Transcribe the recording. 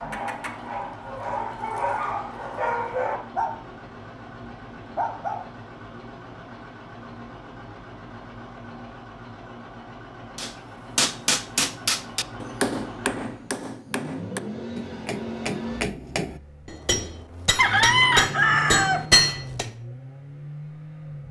(no speech)